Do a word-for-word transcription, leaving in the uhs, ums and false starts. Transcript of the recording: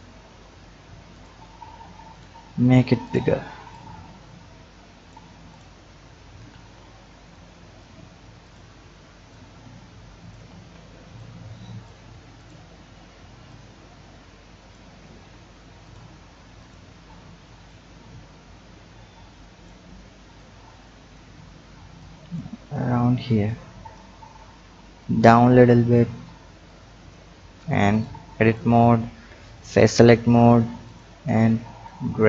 Make it bigger. Around here, down a little bit, and edit mode, say select mode, and